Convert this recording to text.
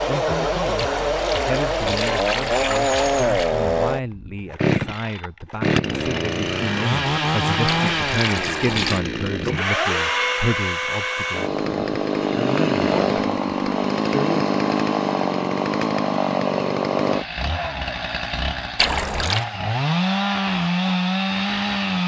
headed for the nearest horse, wildly at the side or at the back of the seat every few moments as he looked up the turning, skidded by the curbs and little huddled obstacles. And